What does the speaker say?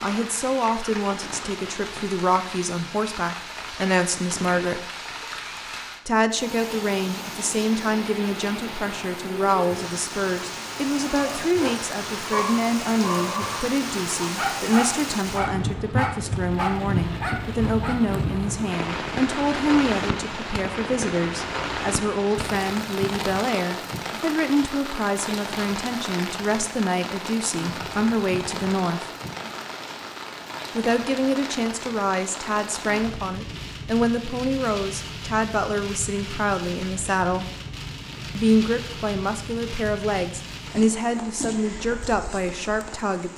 "I had so often wanted to take a trip through the Rockies on horseback," announced Miss Margaret. Tad shook out the rein, at the same time giving a gentle pressure to the rowels of the spurs. It was about 3 weeks after Ferdinand Arnoux had quitted Ducie that Mr. Temple entered the breakfast room one morning with an open note in his hand and told Henrietta to prepare for visitors, as her old friend, Lady Belair, had written to apprise him of her intention to rest the night at Ducie on her way to the north. Without giving it a chance to rise, Tad sprang upon it, and when the pony rose, Tad Butler was sitting proudly in the saddle. Being gripped by a muscular pair of legs, and his head was suddenly jerked up by a sharp tug at